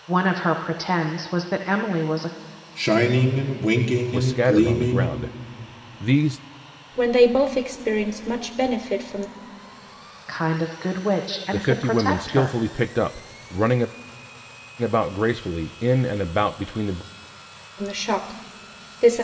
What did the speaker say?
One of her pretends was that Emily was shining and winking and scattered on the ground. These, when they both experienced much benefit from kind of good witch, and the 50 women skillfully picked up, running about gracefully in and about between the shop. This